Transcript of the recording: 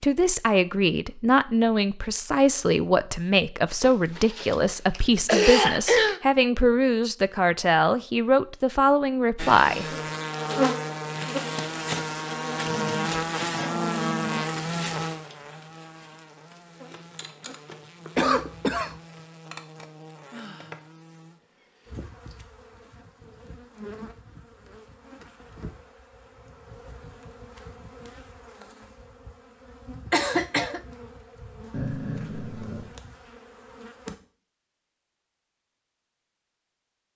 To this I agreed, not knowing precisely what to make of so ridiculous a piece of business. Having perused the cartel, he wrote the following reply.